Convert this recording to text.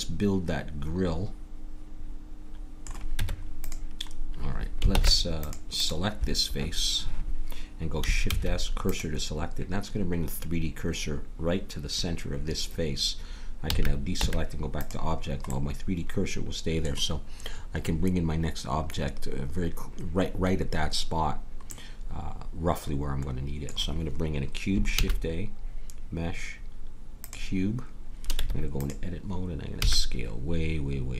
build that grill. All right, let's select this face and go Shift S, cursor to selected. And that's going to bring the 3D cursor right to the center of this face. I can now deselect and go back to object mode. My 3D cursor will stay there, so I can bring in my next object right at that spot, roughly where I'm going to need it. So I'm going to bring in a cube, Shift A, mesh, cube. I'm going to go into edit mode and I'm going to scale way